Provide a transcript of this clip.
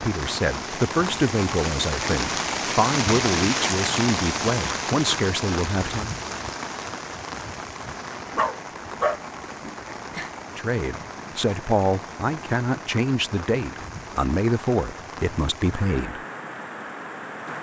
Peter said, "The 1st of April, as I think. 5 little weeks will soon be fled. One scarcely will have time." "Trade," said Paul. "I cannot change the date. On May the 4th, it must be paid."